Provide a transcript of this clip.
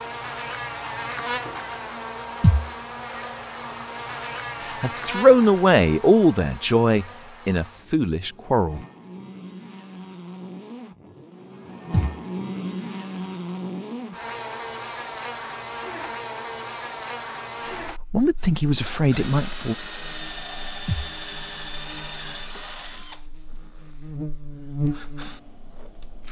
had thrown away all their joy in a foolish quarrel. One would think he was afraid it might fall.